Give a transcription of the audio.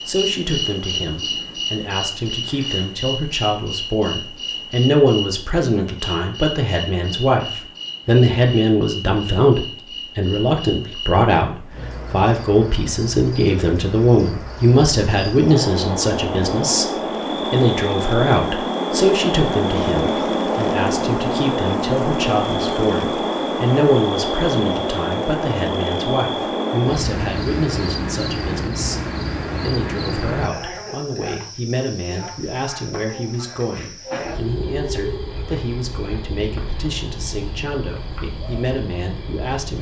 So she took them to him, and asked him to keep them till her child was born. And no one was present at the time but the headman's wife. Then the headman was dumbfounded, and reluctantly brought out 5 gold pieces and gave them to the woman. "You must have had witnesses in such a business." And they drove her out. So she took them to him, and asked him to keep them till her child was born. And no one was present at the time but the headman's wife. "You must have had witnesses in such a business." And they drove her out. On the way, he met a man who asked him where he was going, and he answered that he was going to make a petition to St. Chando. He met a man who asked him